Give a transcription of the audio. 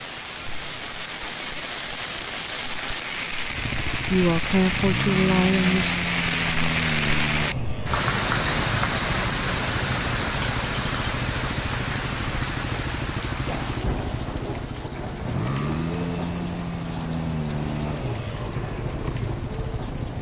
You are careful to rely on your